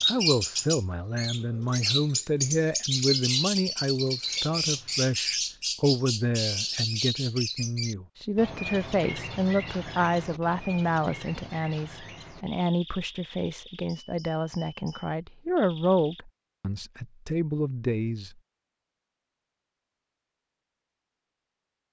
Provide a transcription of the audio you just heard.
I will sell my land and my homestead here, and with the money I will start afresh over there and get everything new." She lifted her face and looked with eyes of laughing malice into Annie's, and Annie pushed her face against Idella's neck and cried, "You're a rogue." Once at Table of Days